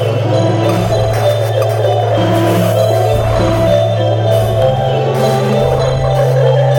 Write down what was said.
(no speech)